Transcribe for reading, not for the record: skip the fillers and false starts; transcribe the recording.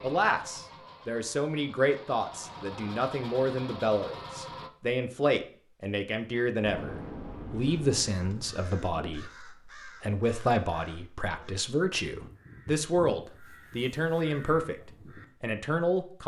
Alas, there are so many great thoughts that do nothing more than the bellows. They inflate and make emptier than ever. Leave the sins of the body, and with thy body practice virtue. This world, the eternally imperfect, an eternal